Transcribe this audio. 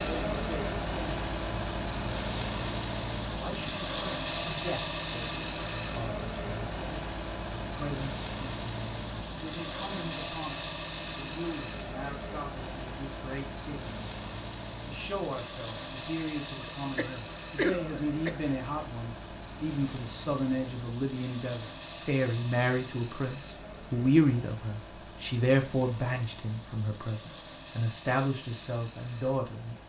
With the incumbent upon the rulers and aristocracy of this great city to show ourselves superior to the common herd. The day has indeed been a hot one, even for the southern edge of the Libyan desert. Fairy married to a prince, who wearied of her. She therefore banished him from her presence, and established herself and daughter